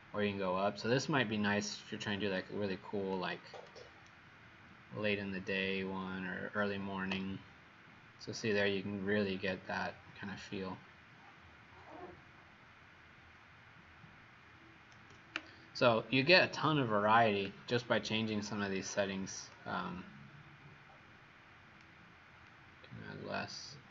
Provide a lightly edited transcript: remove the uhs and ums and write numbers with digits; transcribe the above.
or you can go up. So this might be nice if you're trying to do like a really cool, like late in the day one or early morning. So see there, you can really get that kind of feel. So you get a ton of variety just by changing some of these settings. Can add less.